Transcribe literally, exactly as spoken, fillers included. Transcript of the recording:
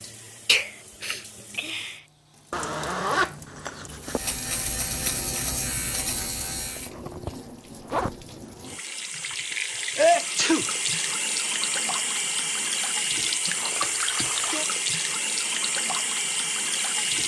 (no speech)